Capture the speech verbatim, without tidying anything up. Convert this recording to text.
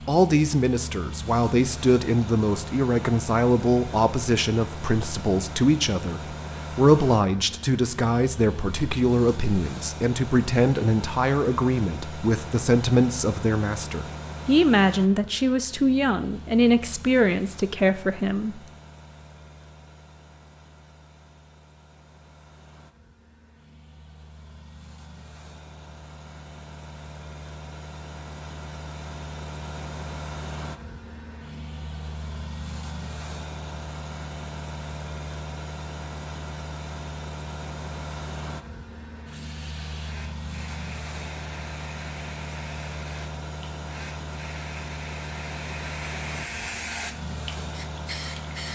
All these ministers, while they stood in the most irreconcilable opposition of principles to each other, were obliged to disguise their particular opinions and to pretend an entire agreement with the sentiments of their master. He imagined that she was too young and inexperienced to care for him.